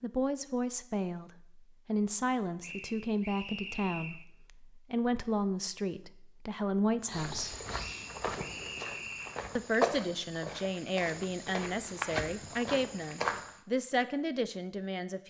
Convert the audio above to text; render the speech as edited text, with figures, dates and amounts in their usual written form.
The boy's voice failed, and in silence the two came back into town and went along the street to Helen White's house. The first edition of Jane Eyre being unnecessary, I gave none. This second edition demands a few